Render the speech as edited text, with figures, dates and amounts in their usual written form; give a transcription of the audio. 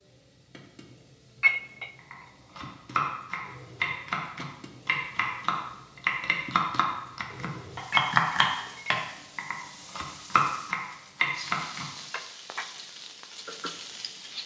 (no speech)